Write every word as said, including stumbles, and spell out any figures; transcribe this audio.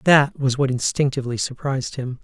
That was what instinctively surprised him.